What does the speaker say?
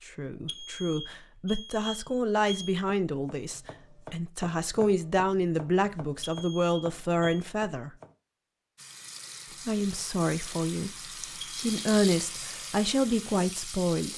True, true. But Tarascon lies behind all this, and Tarascon is down in the black books of the world of fur and feather. I am sorry for you. In earnest, I shall be quite spoiled.